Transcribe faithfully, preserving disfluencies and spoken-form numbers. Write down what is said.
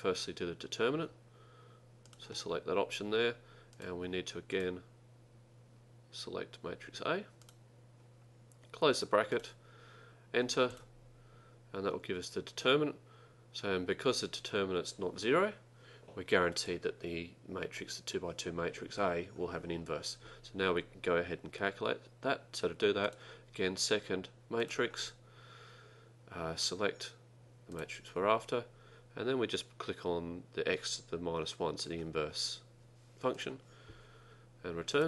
firstly to the determinant, so select that option there, and we need to again select matrix A, close the bracket, enter, and that will give us the determinant. So and because the determinant's not zero, we're guaranteed that the matrix, the two by two matrix A, will have an inverse. So now we can go ahead and calculate that. So to do that, again, second matrix, uh, select the matrix we're after, and then we just click on the x to the minus one, so the inverse function, and return.